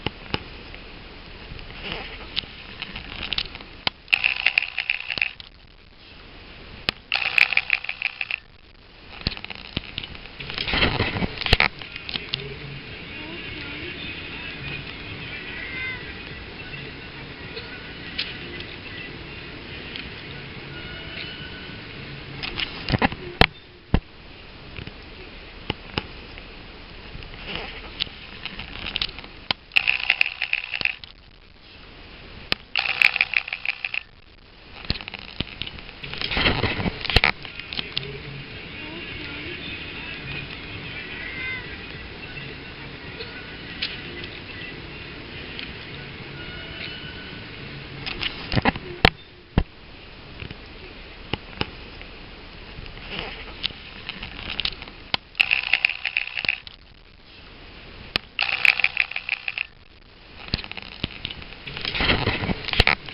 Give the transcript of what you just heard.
(no speech)